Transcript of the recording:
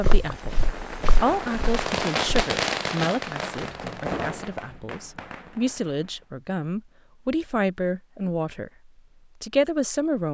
of the apple. All apples contain sugar, malic acid, or the acid of apples, mucilage, or gum, woody fiber, and water, together with some aromas